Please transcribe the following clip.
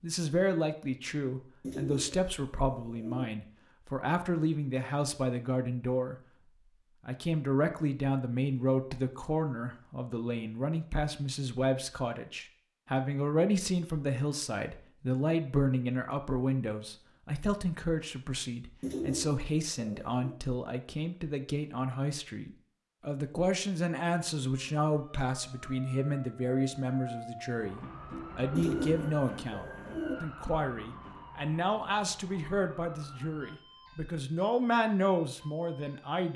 This is very likely true, and those steps were probably mine, for after leaving the house by the garden door, I came directly down the main road to the corner of the lane, running past Mrs. Webb's cottage. Having already seen from the hillside the light burning in her upper windows, I felt encouraged to proceed, and so hastened on till I came to the gate on High Street. Of the questions and answers which now passed between him and the various members of the jury, I need give no account. Inquiry, and now asked to be heard by this jury, because no man knows more than I